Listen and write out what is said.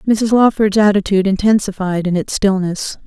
Mrs. Lawford's attitude intensified in its stillness.